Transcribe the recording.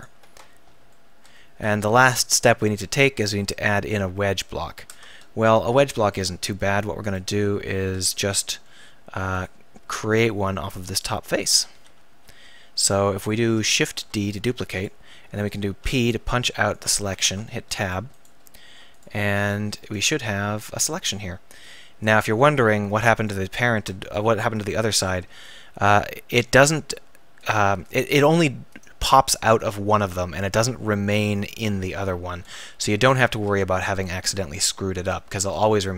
And the last step we need to take is we need to add in a wedge block. Well, a wedge block isn't too bad. What we're going to do is just create one off of this top face. So if we do Shift D to duplicate, and then we can do P to punch out the selection, hit Tab, and we should have a selection here. Now, if you're wondering what happened to the parent, what happened to the other side, it doesn't. It only pops out of one of them, and it doesn't remain in the other one. So you don't have to worry about having accidentally screwed it up, because it'll always remain